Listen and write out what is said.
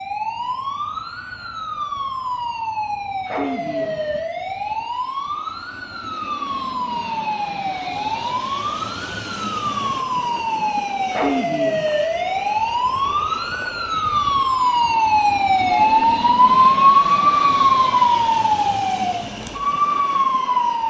Preview. Preview.